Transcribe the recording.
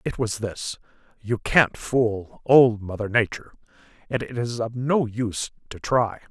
It was this: you can't fool Old Mother Nature, and it is of no use to try.